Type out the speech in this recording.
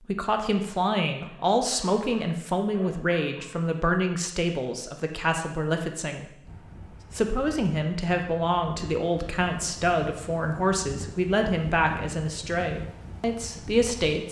We caught him flying, all smoking and foaming with rage, from the burning stables of the Castle Berlifitzing. Supposing him to have belonged to the old Count's stud of foreign horses, we led him back as an estray. The estates,